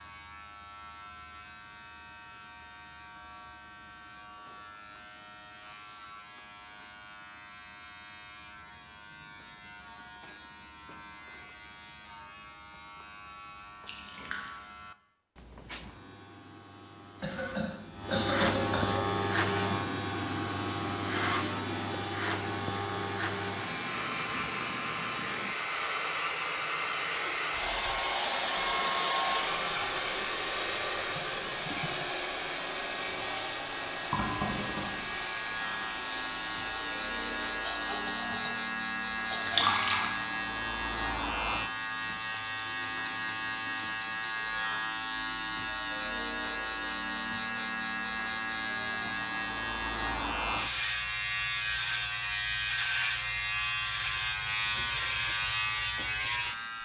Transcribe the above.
(no speech)